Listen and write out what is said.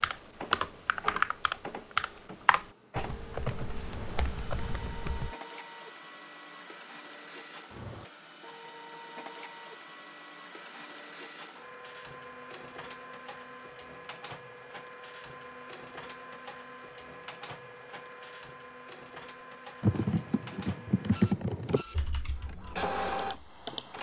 (no speech)